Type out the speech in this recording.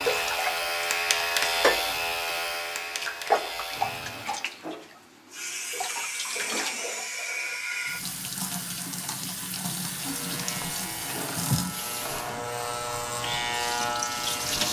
(no speech)